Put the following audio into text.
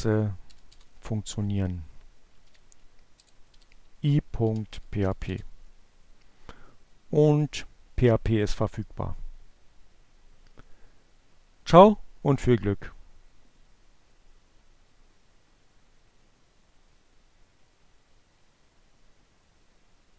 funktionieren. i.php. Und PHP ist verfügbar. Ciao und viel Glück!